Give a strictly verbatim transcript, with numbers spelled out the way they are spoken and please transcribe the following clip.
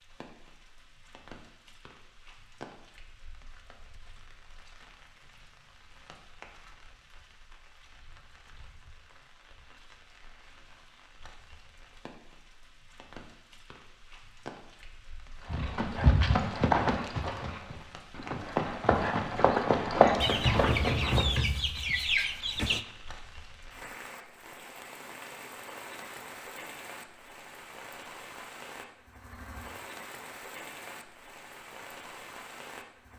(no speech)